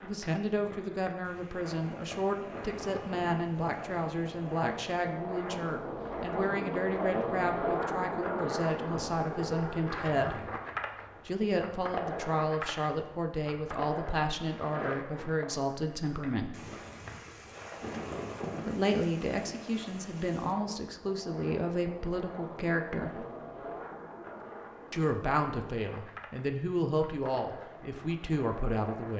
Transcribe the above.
He was handed over to the governor of the prison, a short, thick-set man in black trousers and black shag woolen shirt, and wearing a dirty red crown with tricolor rosette on the side of his unkempt head. Juliet followed the trial of Charlotte Corday with all the passionate ardor of her exalted temperament. But lately, the executions had been almost exclusively of a political character. You are bound to fail, and then who will help you all if we too are put out of the way?